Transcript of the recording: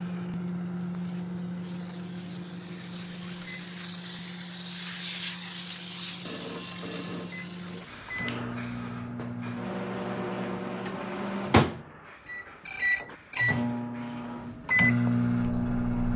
(no speech)